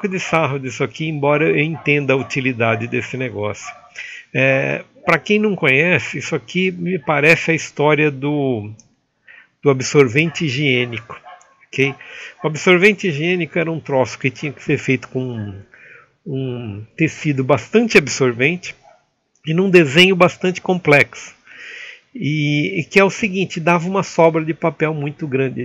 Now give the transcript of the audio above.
de sarro disso aqui, embora eu entenda a utilidade desse negócio. Para quem não conhece, isso aqui me parece a história do absorvente higiênico. Okay? O absorvente higiênico era um troço que tinha que ser feito com um tecido bastante absorvente e num desenho bastante complexo. E que é o seguinte, dava uma sobra de papel muito grande.